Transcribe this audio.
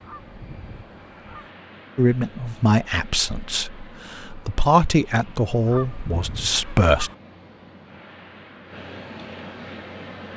Of my absence. The party at the hall was dispersed.